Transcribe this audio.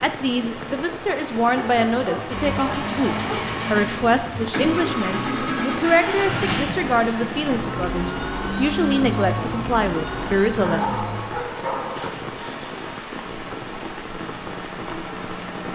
At least, the visitor is warned by a notice to take off his boots, a request which Englishmen, with characteristic disregard of the feelings of others, usually neglect to comply with. Jerusalem.